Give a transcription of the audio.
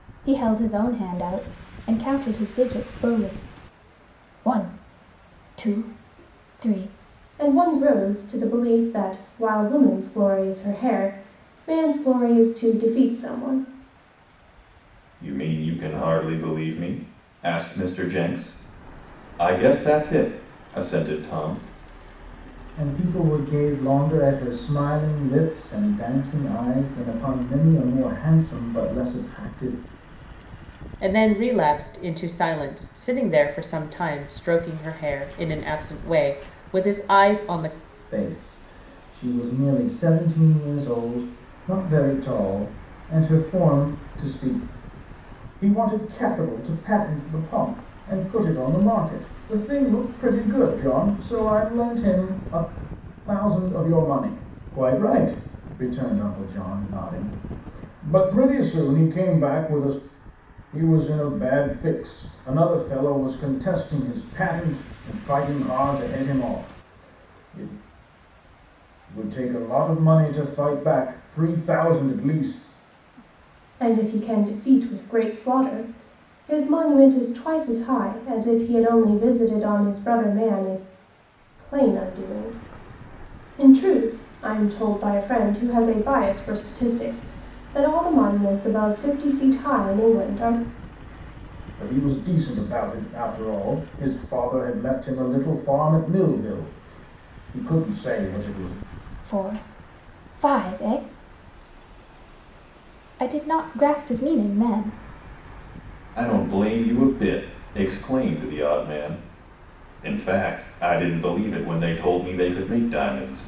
He held his own hand out and counted his digits slowly. 1, 2, 3. And one grows to the belief that, while woman's glory is her hair, man's glory is to defeat someone. You mean you can hardly believe me? Asked Mr. Jenks. I guess that's it, assented Tom. And people would gaze longer at her smiling lips and dancing eyes than upon many a more handsome but less attractive. And then relapsed into silence, sitting there for some time, stroking her hair in an absent way, with his eyes on the face. She was nearly 17 years old, not very tall, and her form to speak. He wanted capital to patent the pump and put it on the market. The thing looked pretty good, John, so I lent him 1,000 of your money. Quite right, returned Uncle John, nodding. But pretty soon he came back with us. He was in a bad fix. Another fellow was contesting his patent and fighting hard to head him off. It would take a lot of money to fight back, 3,000 at least. And if he can defeat with great slaughter, his monument is twice as high as if he had only visited on his brother man a plain undoing. In truth, I am told by a friend who has a bias for statistics that all the monuments above 50 feet high in England are... But he was decent about it, after all. His father had left him a little farm at Millville. He couldn't say what it was. 4, 5, eh? I did not grasp his meaning then. I don't blame you a bit, exclaimed the odd man. In fact, I didn't believe it when they told me they could make diamonds.